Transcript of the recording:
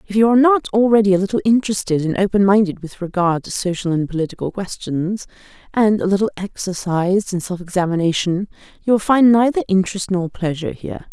If you are not already a little interested and open-minded with regard to social and political questions, and a little exercised in self-examination, you will find neither interest nor pleasure here.